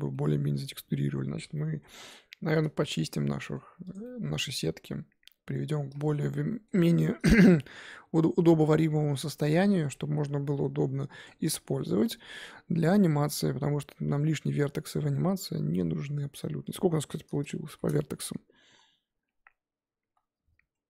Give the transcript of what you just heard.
более-менее затекстурировали. Значит, мы, наверное, почистим наши сетки, приведем к более-менее удобоваримому состоянию, чтобы можно было удобно использовать для анимации, потому что нам лишние вертексы в анимации не нужны абсолютно. Сколько у нас, кстати, получилось по вертексам?